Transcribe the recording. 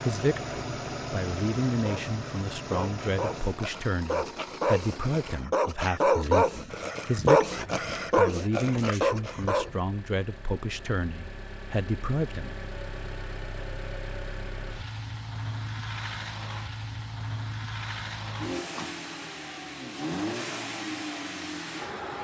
His victory, by relieving the nation from the strong dread of Popish tyranny, had deprived him of half his influence. His victory, by relieving the nation from the strong dread of Popish tyranny, had deprived him.